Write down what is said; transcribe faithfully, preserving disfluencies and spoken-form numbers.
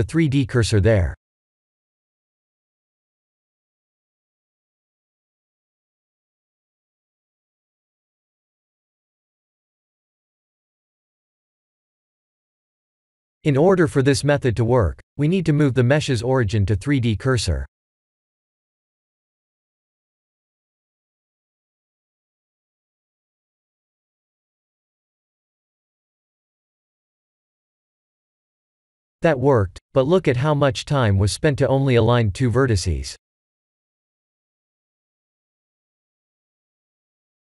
the three D cursor there. In order for this method to work, we need to move the mesh's origin to three D cursor. That worked, but look at how much time was spent to only align two vertices.